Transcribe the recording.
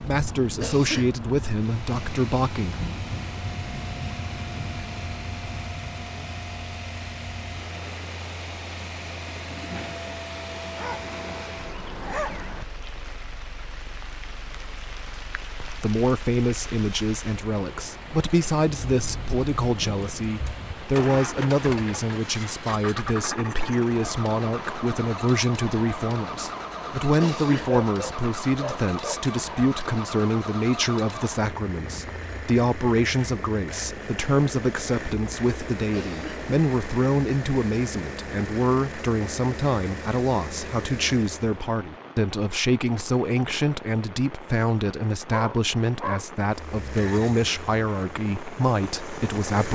Masters associated with him, Dr. Bocking. The more famous images and relics. But besides this political jealousy, there was another reason which inspired this imperious monarch with an aversion to the reformers. But when the reformers proceeded thence to dispute concerning the nature of the sacraments, the operations of grace, the terms of acceptance with the deity, men were thrown into amazement and were, during some time, at a loss how to choose their party. Of shaking so ancient and deep-founded an establishment as that of the Romish hierarchy might, it was apprehended,